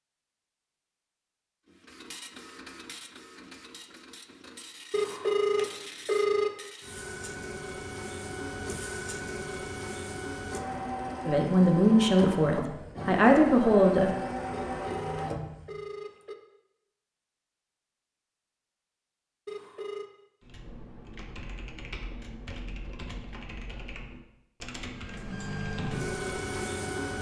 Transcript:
When the moon shone forth, I either behold